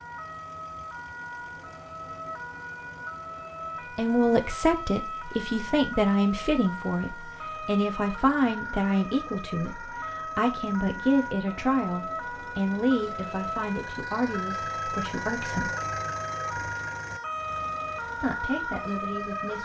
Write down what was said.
and will accept it if you think that I am fitting for it, and if I find that I am equal to it, I can but give it a trial, and leave if I find it too arduous or too irksome. Not take that liberty with Miss